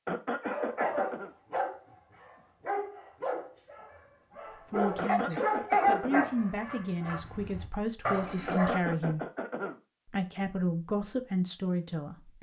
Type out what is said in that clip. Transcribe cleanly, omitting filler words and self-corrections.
Poor Countess, he brings him back again as quick as post horses can carry him. A capital gossip and storyteller,